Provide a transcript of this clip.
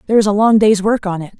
There is a long day's work on it.